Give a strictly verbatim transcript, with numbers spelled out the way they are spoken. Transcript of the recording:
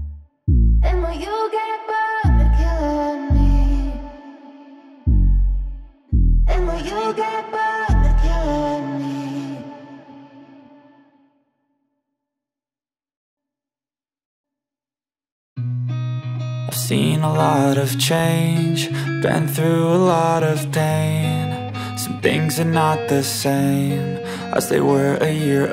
And will you get bored of killing me? And will you get bored of killing me? I've seen a lot of change, been through a lot of pain. Some things are not the same as they were a year